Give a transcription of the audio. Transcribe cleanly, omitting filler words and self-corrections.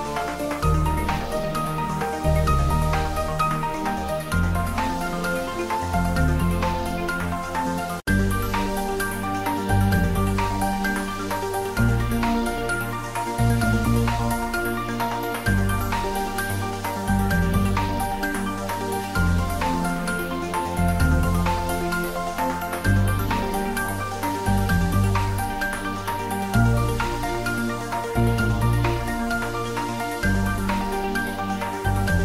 (no speech)